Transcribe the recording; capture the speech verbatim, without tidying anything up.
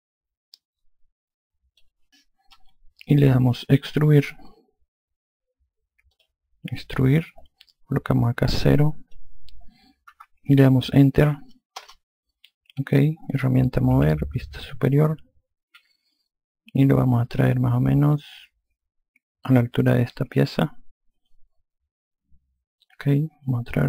y le damos extruir. Extruir, colocamos acá cero y le damos enter. Ok, herramienta mover, vista superior, y lo vamos a traer más o menos a la altura de esta pieza. Ok, vamos a traer